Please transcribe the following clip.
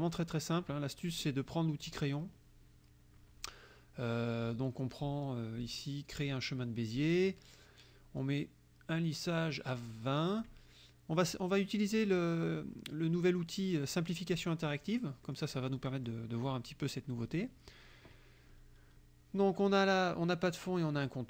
Vraiment très simple, hein. L'astuce c'est de prendre l'outil crayon. Donc on prend ici créer un chemin de Bézier, on met un lissage à 20, on va utiliser le nouvel outil simplification interactive, comme ça va nous permettre de voir un petit peu cette nouveauté. Donc on n'a pas de fond et on a un contour.